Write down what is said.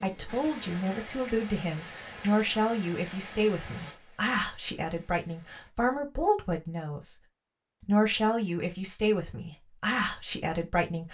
I told you never to allude to him, nor shall you if you stay with me. Ah," she added, brightening, "Farmer Boldwood knows." "Nor shall you if you stay with me." "Ah," she added, brightening,